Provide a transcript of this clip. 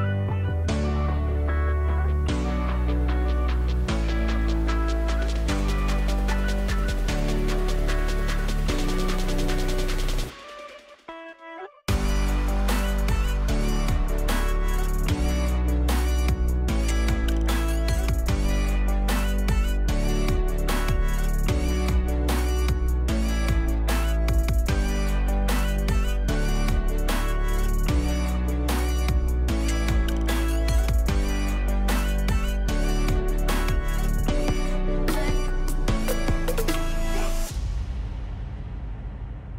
(no speech)